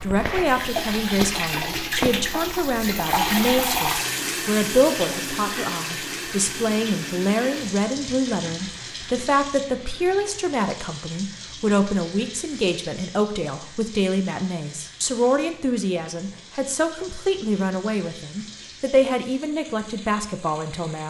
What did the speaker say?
Directly after coming Grace home, she had turned her roundabout into Main Street, where a billboard had caught her eye, displaying in glaring red and blue lettering the fact that the Peerless Dramatic Company would open a week's engagement in Oakdale with daily matinees. Sorority enthusiasm had so completely run away with them that they had even neglected basketball until now.